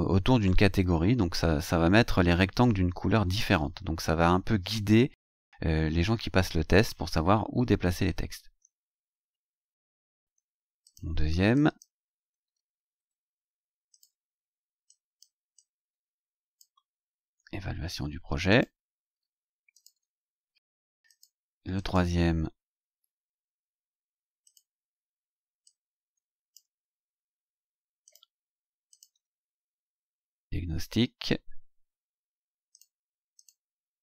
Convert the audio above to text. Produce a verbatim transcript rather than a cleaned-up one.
autour d'une catégorie, donc ça, ça va mettre les rectangles d'une couleur différente. Donc ça va un peu guider euh, les gens qui passent le test pour savoir où déplacer les textes. Mon deuxième. Évaluation du projet. Le troisième. Diagnostic.